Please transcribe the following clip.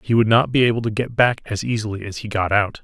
he would not be able to get back as easily as he got out.